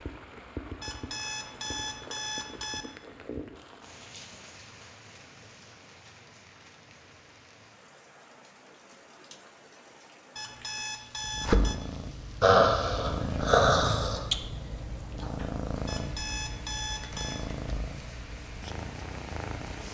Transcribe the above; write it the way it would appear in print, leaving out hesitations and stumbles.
(no speech)